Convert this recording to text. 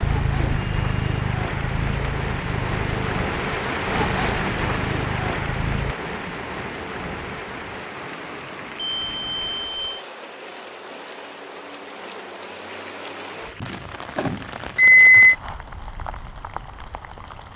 (no speech)